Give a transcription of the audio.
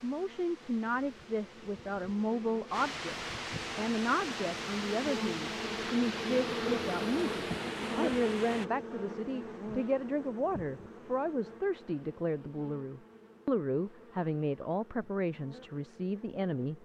Motion cannot exist without a mobile object, and an object, on the other hand, can exist without movement. I merely ran back to the city to get a drink of water, for I was thirsty, declared the Boolooroo. Boolooroo, having made all preparations to receive the enemy,